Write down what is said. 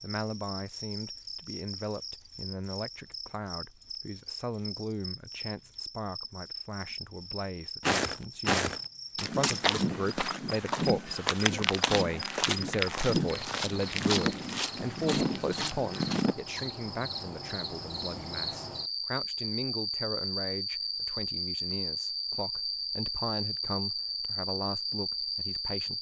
The Malabar seemed to be enveloped in an electric cloud, whose sullen gloom a chance spark might flash into a blaze that might consume it. In front of the little group lay the corpse of the miserable boy whom Sarah Purfoy had led to ruin, and formed close upon, yet shrinking back from the trampled and bloody mass, crouched in mingled terror and rage, the 20 mutineers. Clock and Pine had come to have a last look at his patient